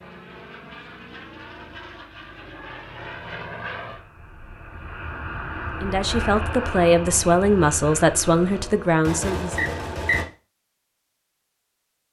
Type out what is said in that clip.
And as she felt the play of the swelling muscles that swung her to the ground so easily,